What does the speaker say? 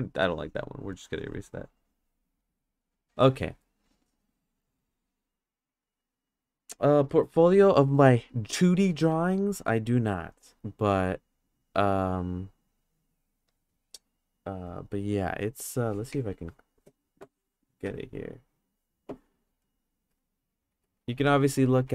I don't like that one. We're just gonna erase that. Okay. Portfolio of my 2D drawings? I do not. But yeah, it's let's see if I can get it here. You can obviously look